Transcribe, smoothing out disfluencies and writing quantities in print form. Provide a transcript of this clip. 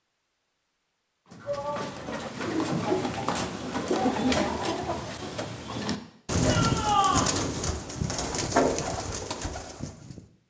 (no speech)